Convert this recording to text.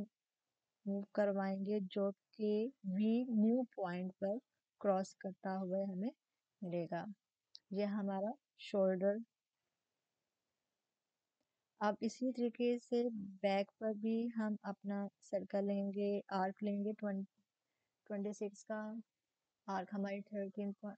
Move करवाएंगे जो कि वी न्यू पॉइंट पर क्रॉस करता हुआ हमें मिलेगा। यह हमारा शोल्डर। अब इसी तरीके से बैक पर भी हम अपना सर्कल लेंगे, आर्क लेंगे 26 का। आर्क हमारी 13